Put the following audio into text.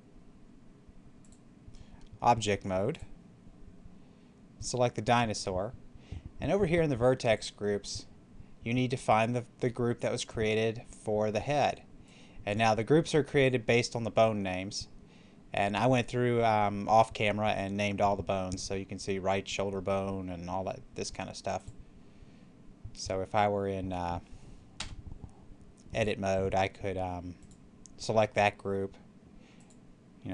Object Mode, select the dinosaur, and over here in the vertex groups you need to find the group that was created for the head. And now the groups are created based on the bone names, and I went through off camera and named all the bones, so you can see right shoulder bone and all that, this kind of stuff. So if I were in edit mode, I could select that group,